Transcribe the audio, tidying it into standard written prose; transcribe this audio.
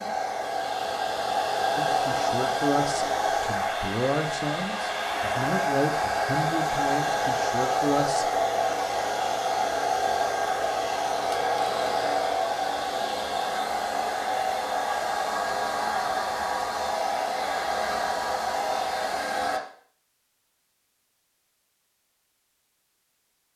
short thrusts to bore ourselves. It's not like 100 times to short thrusts.